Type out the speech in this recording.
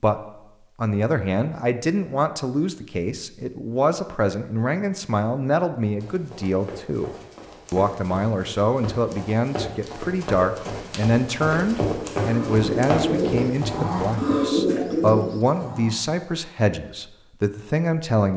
But on the other hand, I didn't want to lose the case. It was a present, and Rangan's smile nettled me a good deal too. We walked a mile or so until it began to get pretty dark, and then turned, and it was as we came into the blackness of one of these cypress hedges that the thing I'm telling